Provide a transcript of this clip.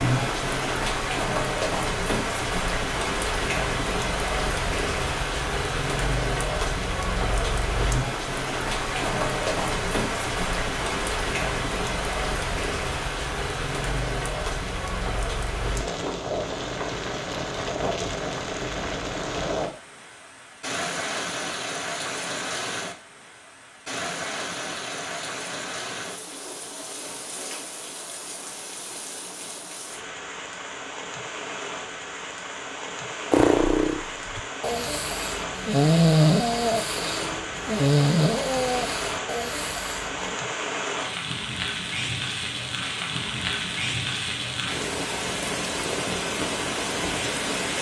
(no speech)